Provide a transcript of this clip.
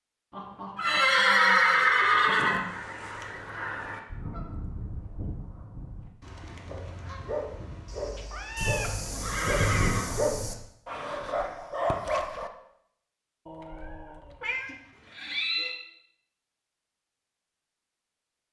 (no speech)